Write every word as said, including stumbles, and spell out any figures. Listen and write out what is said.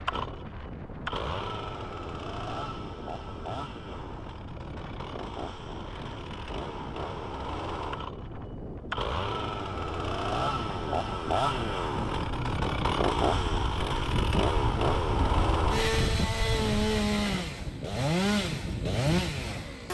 (no speech)